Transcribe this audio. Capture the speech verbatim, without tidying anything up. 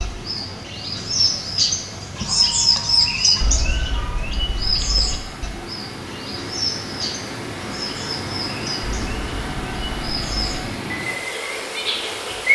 (no speech)